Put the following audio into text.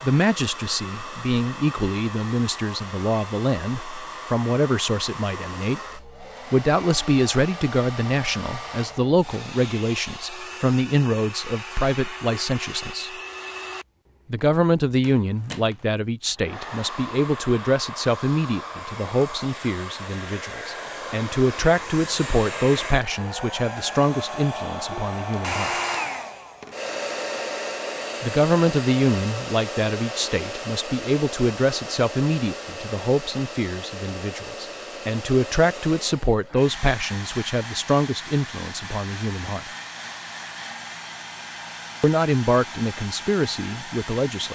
The magistracy, being equally the ministers of the law of the land, from whatever source it might emanate, would doubtless be as ready to guard the national as the local regulations from the inroads of private licentiousness. The government of the Union, like that of each state, must be able to address itself immediately to the hopes and fears of individuals, and to attract to its support those passions which have the strongest influence upon the human heart. The government of the Union, like that of each state, must be able to address itself immediately to the hopes and fears of individuals, and to attract to its support those passions which have the strongest influence upon the human heart. We're not embarked in a conspiracy with the legislature.